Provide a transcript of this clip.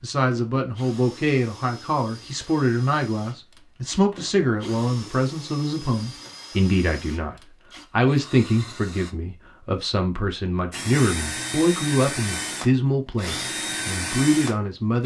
Besides a buttonhole bouquet and a high collar, he sported an eyeglass and smoked a cigarette while in the presence of his opponent. Indeed I do not. I was thinking, forgive me, of some person much nearer me. The boy grew up in this dismal place and brooded on his mother